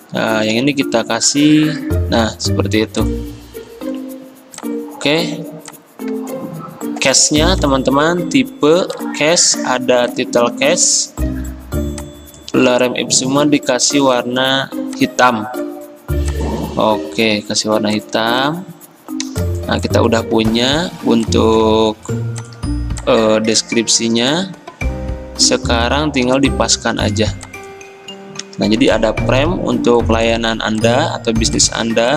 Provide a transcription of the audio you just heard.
Nah, yang ini kita kasih, nah seperti itu. Oke, cache-nya teman-teman tipe cache ada title cache, lorem ipsum dikasih warna hitam. Oke, kasih warna hitam. Nah, kita udah punya untuk deskripsinya. Sekarang tinggal dipaskan aja. Nah, jadi ada frame untuk layanan Anda atau bisnis Anda.